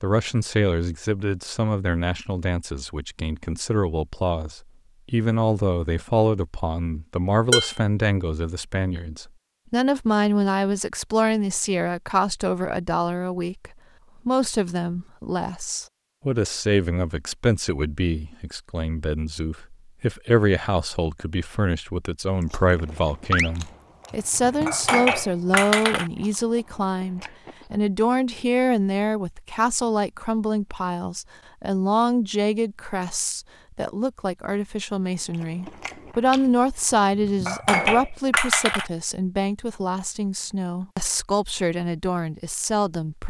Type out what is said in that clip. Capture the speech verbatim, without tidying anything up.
The Russian sailors exhibited some of their national dances, which gained considerable applause, even although they followed upon the marvelous fandangos of the Spaniards. None of mine, when I was exploring the Sierra, cost over a dollar a week. Most of them less. What a saving of expense it would be, exclaimed Ben-Zoof, if every household could be furnished with its own private volcano. Its southern slopes are low and easily climbed, and adorned here and there with castle-like crumbling piles and long jagged crests that look like artificial masonry. But on the north side it is abruptly precipitous and banked with lasting snow. Sculptured and adorned is seldom present.